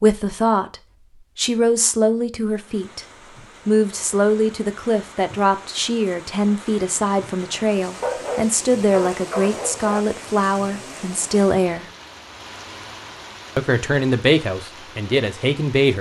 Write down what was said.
With the thought, she rose slowly to her feet, moved slowly to the cliff that dropped sheer 10 feet aside from the trail, and stood there like a great scarlet flower in still air. Took her turn in the bakehouse and did as Hagen bade her.